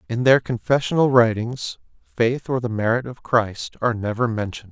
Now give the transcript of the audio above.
In their confessional writings, faith or the merit of Christ are never mentioned.